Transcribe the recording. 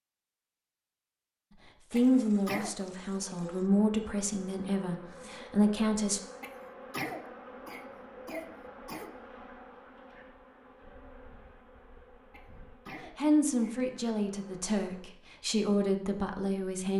Things in the Rostov household were more depressing than ever, and the Countess hand some fruit jelly to the Turk, she ordered the butler who was handing